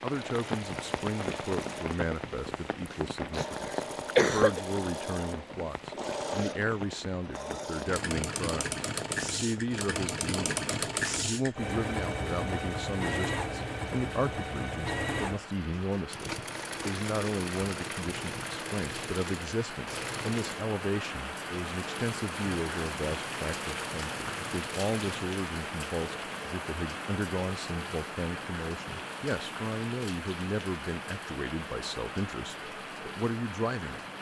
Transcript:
Other tokens of spring the cloak were manifest of equal significance. Birds were returning in flocks, and the air resounded with their deafening cries. See, these are his demons. He won't be driven out without making some resistance. In the Arctic regions, it must eat enormously. It is not only one of the conditions of strength, but of existence. From this elevation, there is an extensive view over a vast tract of country. It was all disordered and convulsed, as if it had undergone some volcanic commotion. Yes, for I know you have never been actuated by self-interest. But what are you driving at?